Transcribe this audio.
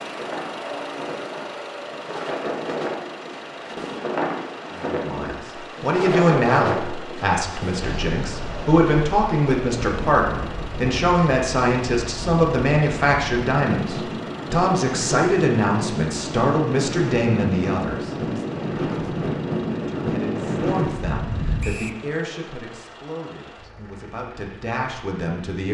"What are you doing now?" asked Mr. Jenks, who had been talking with Mr. Parker and showing that scientist some of the manufactured diamonds. Tom's excited announcement startled Mr. Damon and the others, and informed them that the airship had exploded and was about to dash with them to the